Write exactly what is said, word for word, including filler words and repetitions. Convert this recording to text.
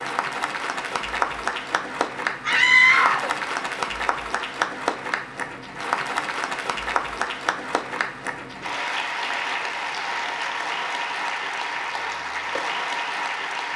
(no speech)